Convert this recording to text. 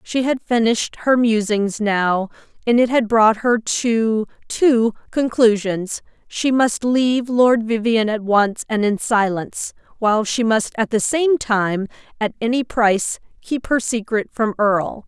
She had finished her musings now, and it had brought her to 2 conclusions. She must leave Lord Vivian at once and in silence, while she must at the same time, at any price, keep her secret from Earl.